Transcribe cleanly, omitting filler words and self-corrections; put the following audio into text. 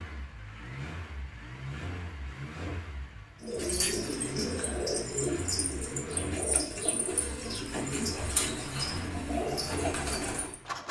(no speech)